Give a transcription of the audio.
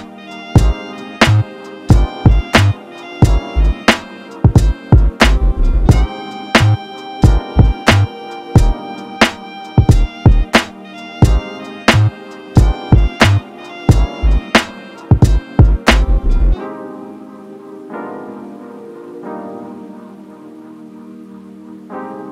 (no speech)